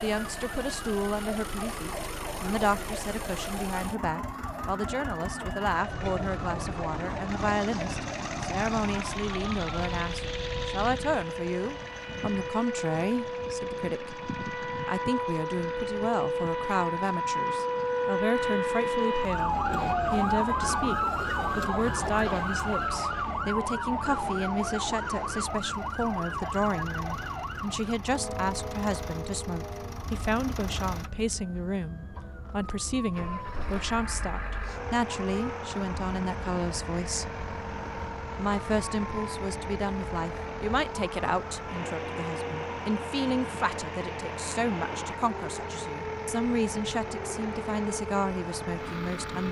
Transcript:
The youngster put a stool under her pretty feet, and the doctor set a cushion behind her back, while the journalist, with a laugh, poured her a glass of water, and the violinist ceremoniously leaned over and asked, "Shall I turn for you?" "On the contrary," said the critic, "I think we are doing pretty well for a crowd of amateurs." Albert turned frightfully pale. He endeavored to speak, but the words died on his lips. They were taking coffee in Mrs. Shattuck's special corner of the drawing-room, and she had just asked her husband to smoke. He found Beauchamp pacing the room. On perceiving him, Beauchamp stopped. "Naturally," she went on in that colourless voice, "my first impulse was to be done with life." "You might take it out," interrupted the husband, "in feeling flattered that it takes so much to conquer such as you." For some reason, Shattuck seemed to find the cigar he was smoking most